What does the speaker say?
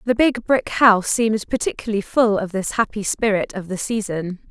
The big brick house seems particularly full of this happy spirit of the season.